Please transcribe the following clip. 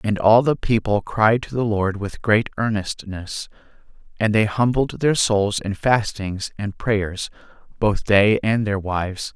And all the people cried to the Lord with great earnestness, and they humbled their souls in fastings and prayers, both they and their wives,